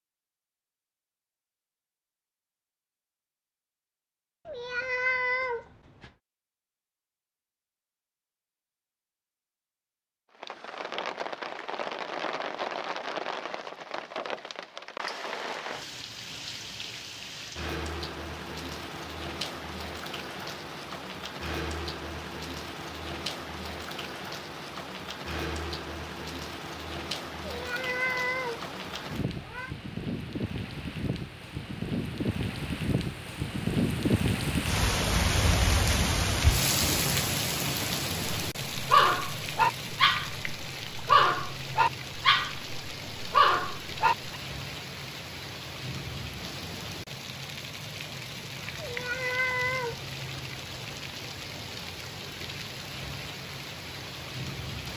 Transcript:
(no speech)